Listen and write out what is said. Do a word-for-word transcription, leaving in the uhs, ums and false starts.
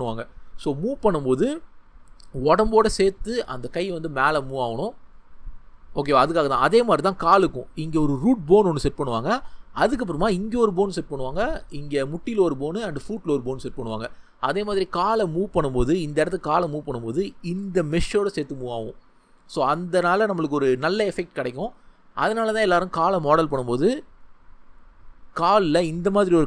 பண்ணுவாங்க. So move பண்ணும்போது உடம்போடு சேர்த்து அந்த கை வந்து மேலே மூவ் ஆகணும். ஓகேவா? அதுக்காக தான். அதே மாதிரி தான் காலுக்கும் இங்கே ஒரு ரூட் போன் ஒன்று செட் பண்ணுவாங்க. அதுக்கப்புறமா இங்கே ஒரு போன் செட் பண்ணுவாங்க, இங்கே முட்டியில் ஒரு போனு அண்ட் ஃபுட்டில் ஒரு போன் செட் பண்ணுவாங்க. அதே மாதிரி காலை மூவ் பண்ணும்போது இந்த இடத்துக்கு காலை மூவ் பண்ணும்போது இந்த மெஷ்ஷோடு சேர்த்து மூவ் ஆகும். ஸோ அதனால் நம்மளுக்கு ஒரு நல்ல எஃபெக்ட் கிடைக்கும். அதனால தான் எல்லோரும் காலை மாடல் பண்ணும்போது காலில் இந்த மாதிரி ஒரு